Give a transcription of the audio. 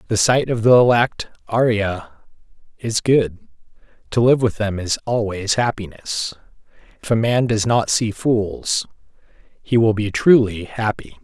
The sight of the elect Arya is good. To live with them is always happiness. If a man does not see fools, he will be truly happy.